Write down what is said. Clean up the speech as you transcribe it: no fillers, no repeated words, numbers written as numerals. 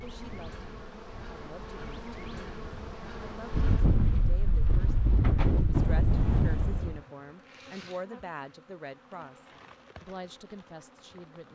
Because she loves me. I love to use teachers. I loved him since the day of the first meeting. He was dressed in the nurse's uniform and wore the badge of the Red Cross. Obliged to confess that she had written